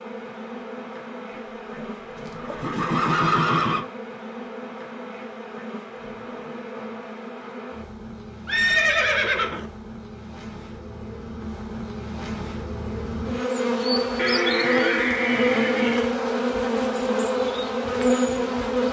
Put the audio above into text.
(no speech)